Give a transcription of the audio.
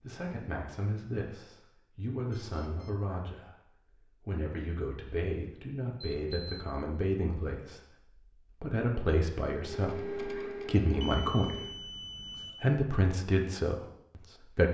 The second maxim is this: you are the son of a Raja. Whenever you go to bathe, do not bathe at the common bathing place, but at a place by yourself. Give me my coin." And the Prince did so.